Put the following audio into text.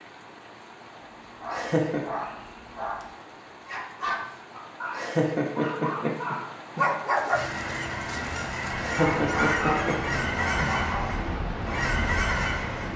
(no speech)